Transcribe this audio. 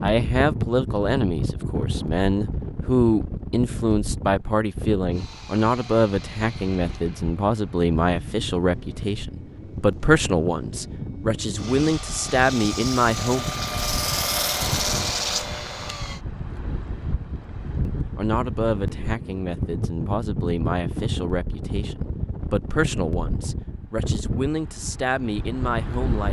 I have political enemies, of course, men who, influenced by party feeling, are not above attacking methods and possibly my official reputation, but personal ones, wretches willing to stab me in my home, are not above attacking methods and possibly my official reputation, but personal ones, wretches willing to stab me in my home life.